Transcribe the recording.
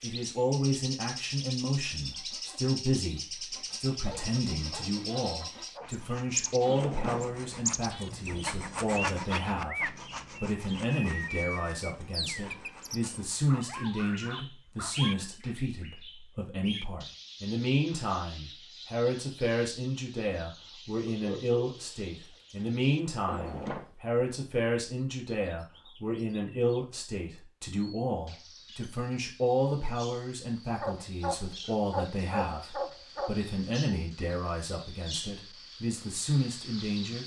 It is always in action and motion, still busy, still pretending to do all, to furnish all the powers and faculties with all that they have. But if an enemy dare rise up against it, it is the soonest endangered, the soonest defeated of any part. In the meantime, Herod's affairs in Judea were in an ill state. To do all, to furnish all the powers and faculties with all that they have. But if an enemy dare rise up against it, it is the soonest endangered,